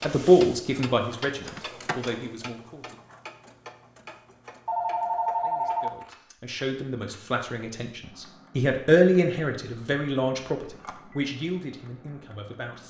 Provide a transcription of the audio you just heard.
at the balls given by his regiment, although he was more courtly. And showed them the most flattering attentions. He had early inherited a very large property, which yielded him an income of about